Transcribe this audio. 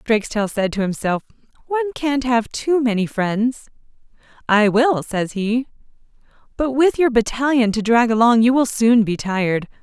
Drakestail said to himself, "One can't have too many friends." "I will," says he. "But with your battalion to drag along you will soon be tired.